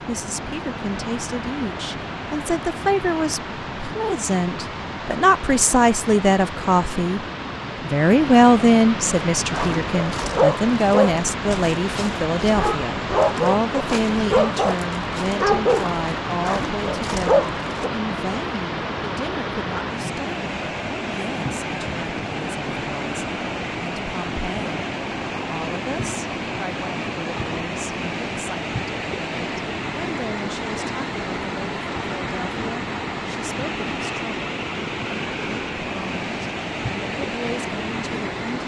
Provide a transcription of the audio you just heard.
Mrs. Peterkin tasted each, and said the flavor was pleasant, but not precisely that of coffee. "Very well, then," said Mr. Peterkin, "let them go and ask the lady from Philadelphia." All the family in turn went and tried all pulled together. In vain. The dinner could not be started. "Oh, yes," interrupted Elizabeth Eliza, "and Pompeii." "All of us?" cried one of the little boys in the excitement of the night. One day when she was talking with the lady from Philadelphia, she spoke of this trouble. And the little boys got into their